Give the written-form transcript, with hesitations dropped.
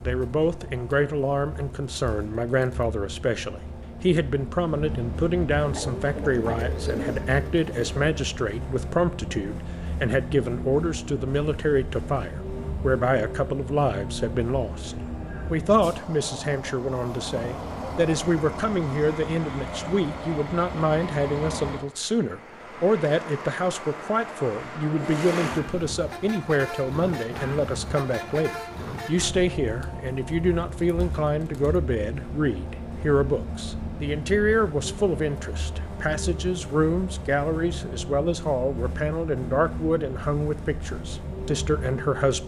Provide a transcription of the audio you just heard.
They were both in great alarm and concern, my grandfather especially. He had been prominent in putting down some factory riots and had acted as magistrate with promptitude and had given orders to the military to fire, whereby a couple of lives had been lost. We thought, Mrs. Hampshire went on to say, that as we were coming here the end of next week, you would not mind having us a little sooner, or that if the house were quite full, you would be willing to put us up anywhere till Monday and let us come back later. You stay here, and if you do not feel inclined to go to bed, read. Here are books. The interior was full of interest. Passages, rooms, galleries, as well as hall, were paneled in dark wood and hung with pictures. Sister and her husband